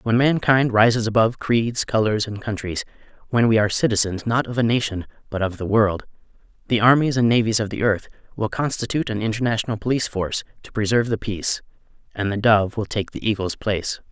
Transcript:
When mankind rises above creeds, colors, and countries, when we are citizens not of a nation, but of the world, the armies and navies of the earth will constitute an international police force to preserve the peace, and the dove will take the eagle's place.